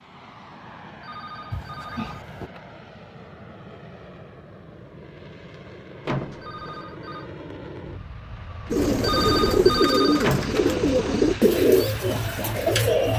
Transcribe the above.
(no speech)